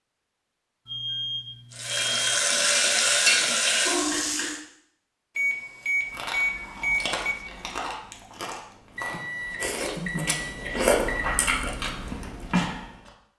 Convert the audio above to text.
(no speech)